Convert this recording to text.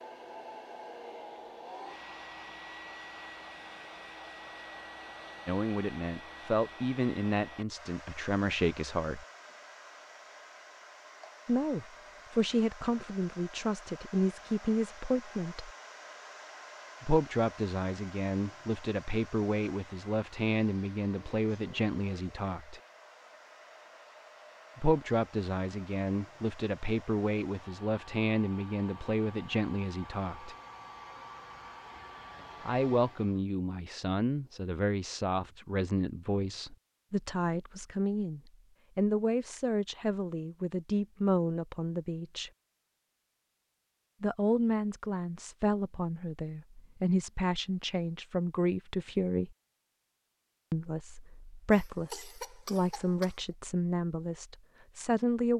Knowing what it meant, felt even in that instant a tremor shake his heart. No, for she had confidently trusted in his keeping his appointment. The Pope dropped his eyes again, lifted a paperweight with his left hand, and began to play with it gently as he talked. The Pope dropped his eyes again, lifted a paperweight with his left hand, and began to play with it gently as he talked. "I welcome you, my son," said a very soft, resonant voice. The tide was coming in, and the waves surged heavily with a deep moan upon the beach. The old man's glance fell upon her there, and his passion changed from grief to fury. Breathless, like some wretched somnambulist, suddenly